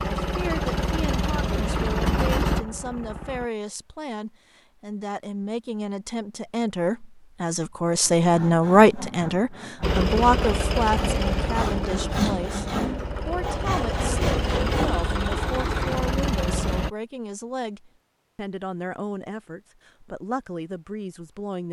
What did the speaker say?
feared that he and Hawkins were engaged in some nefarious plan, and that in making an attempt to enter, as of course they had no right to enter, a block of flats in Cavendish Place, poor Talbot slipped and fell from the 4th-floor windowsill, breaking his leg. Depended on their own efforts, but luckily the breeze was blowing